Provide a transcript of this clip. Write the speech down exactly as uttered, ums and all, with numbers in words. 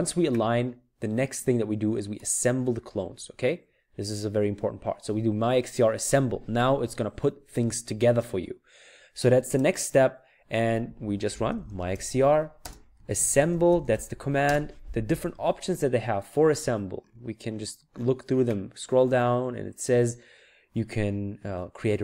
Once we align, the next thing that we do is we assemble the clones, okay? This is a very important part. So we do myxtr assemble. Now it's going to put things together for you. So that's the next step. And we just run myxtr assemble. That's the command. The different options that they have for assemble, we can just look through them, scroll down, and it says you can uh, create a